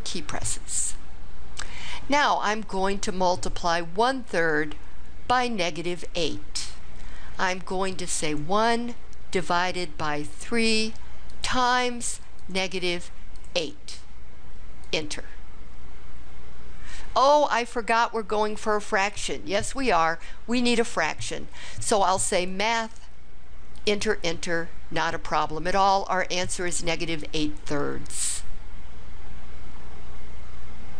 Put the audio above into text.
key presses. Now I'm going to multiply 1/3 by -8. I'm going to say 1 divided by 3 times -8. Enter. Oh, I forgot we're going for a fraction. Yes, we are. We need a fraction. So I'll say math, enter, enter, not a problem at all. Our answer is -8/3.